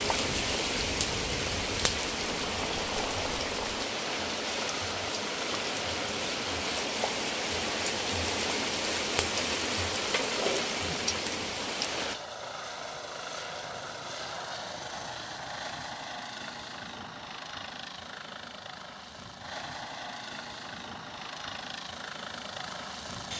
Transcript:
(no speech)